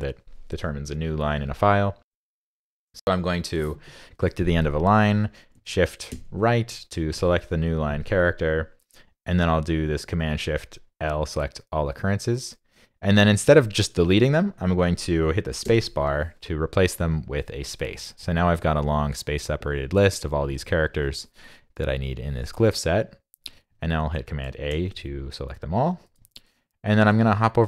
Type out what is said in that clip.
that determines a new line in a file. So I'm going to click to the end of a line, Shift right to select the new line character, and then I'll do this Command Shift L, select all occurrences. And then instead of just deleting them, I'm going to hit the space bar to replace them with a space. So now I've got a long space separated list of all these characters that I need in this glyph set. And now I'll hit Command A to select them all. And then I'm going to hop over